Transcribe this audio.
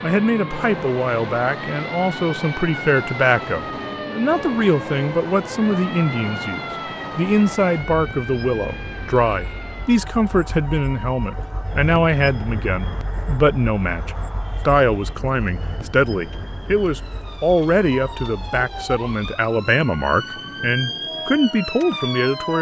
I had made a pipe a while back, and also some pretty fair tobacco. Not the real thing, but what some of the Indians use. The inside bark of the willow, dried. These comforts had been in the helmet, and now I had them again. But no match. Dial was climbing, steadily. It was already up to the back settlement Alabama mark, and couldn't be told from the editorial